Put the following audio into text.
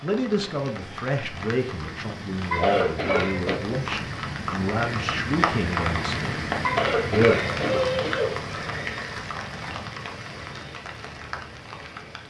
Liddy discovered the fresh break in the trunk being loud by the revolution, and ran shrieking against it.